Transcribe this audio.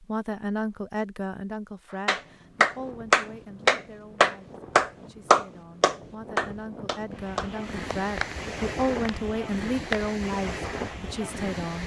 Mother and Uncle Edgar and Uncle Fred, they all went away and lived their own lives. She stayed on. Mother and Uncle Edgar and Uncle Fred, they all went away and lived their own lives, but she stayed on.